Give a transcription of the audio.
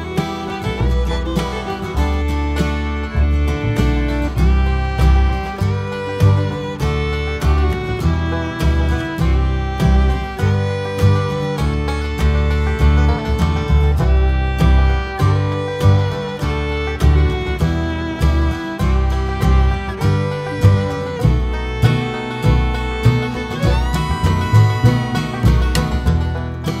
(no speech)